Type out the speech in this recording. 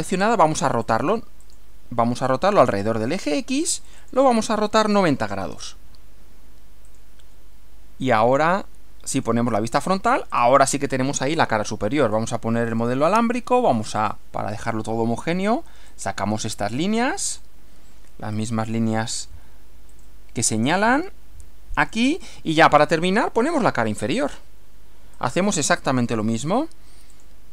seleccionada, vamos a rotarlo. Vamos a rotarlo alrededor del eje X, lo vamos a rotar 90 grados. Y ahora, si ponemos la vista frontal, ahora sí que tenemos ahí la cara superior. Vamos a poner el modelo alámbrico, para dejarlo todo homogéneo, sacamos estas líneas, las mismas líneas que señalan aquí, y ya para terminar ponemos la cara inferior. Hacemos exactamente lo mismo.